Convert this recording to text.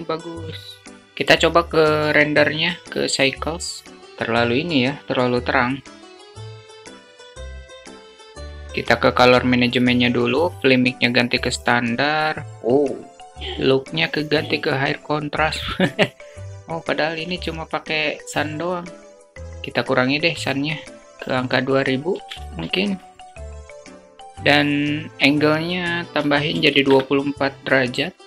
bagus. Kita coba ke rendernya, ke cycles. Terlalu ini ya, terlalu terang. Kita ke color manajemennya dulu, flimingnya ganti ke standar. Oh, looknya keganti ke high contrast. Oh, padahal ini cuma pakai sun doang. Kita kurangi deh sunnya ke angka 2000 mungkin. Dan angle-nya tambahin jadi 24 derajat.